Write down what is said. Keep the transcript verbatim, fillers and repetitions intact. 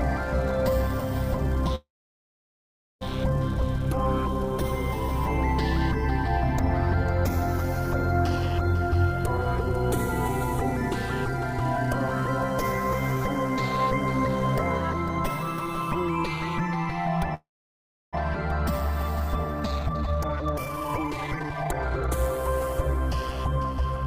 (no speech)